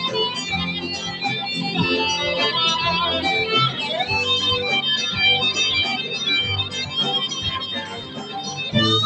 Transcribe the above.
(no speech)